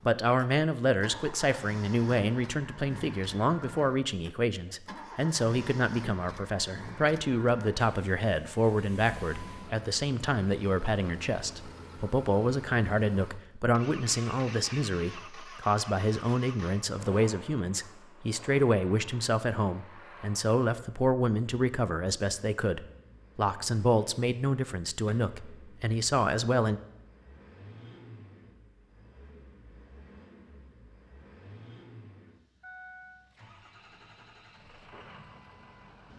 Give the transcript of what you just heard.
But our man of letters quit ciphering the new way and returned to plain figures long before reaching equations, and so he could not become our professor. Try to rub the top of your head forward and backward at the same time that you are patting your chest. Popopo was a kind-hearted Nook, but on witnessing all this misery, caused by his own ignorance of the ways of humans, he straightway wished himself at home, and so left the poor women to recover as best they could. Locks and bolts made no difference to a Nook, and he saw as well in...